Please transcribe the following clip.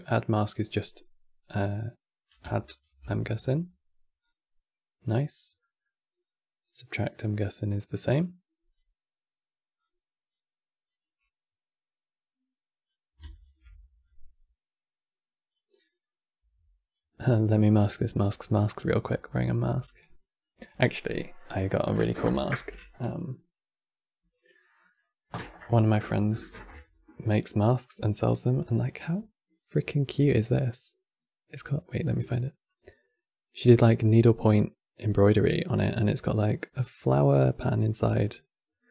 add mask is just add mgusin. Nice. Subtract mgusin is the same. Let me mask this mask real quick, wearing a mask. Actually, I got a really cool mask. One of my friends makes masks and sells them, and like, how freaking cute is this? It's got, wait, let me find it. She did like needlepoint embroidery on it, and it's got like a flower pattern inside,